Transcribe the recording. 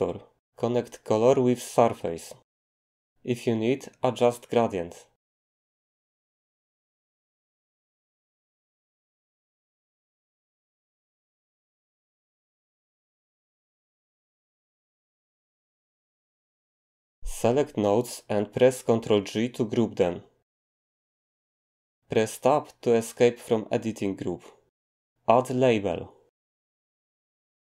Selector. Connect color with surface. If you need, adjust gradient. Select nodes and press Ctrl G to group them. Press Tab to escape from editing group. Add label.